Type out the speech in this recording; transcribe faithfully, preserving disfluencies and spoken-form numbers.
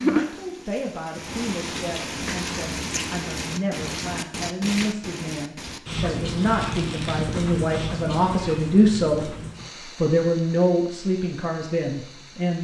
I can say about a penis that I have never laughed at an enlisted man, but it was not dignified from the wife of an officer to do so, for there were no sleeping cars then. And